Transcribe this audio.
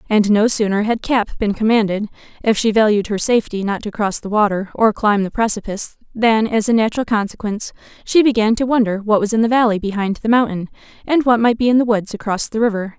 And no sooner had Cap been commanded, if she valued her safety, not to cross the water or climb the precipice, than, as a natural consequence, she began to wonder what was in the valley behind the mountain, and what might be in the woods across the river.